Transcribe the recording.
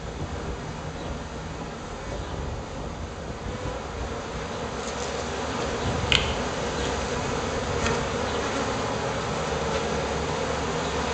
(no speech)